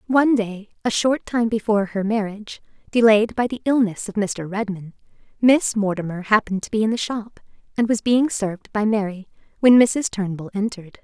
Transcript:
One day, a short time before her marriage, delayed by the illness of Mr. Redmond, Miss Mortimer happened to be in the shop, and was being served by Mary, when Mrs. Turnbull entered.